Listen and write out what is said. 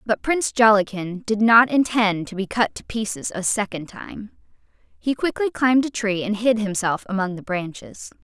But Prince Jollykin did not intend to be cut to pieces a second time. He quickly climbed a tree and hid himself among the branches.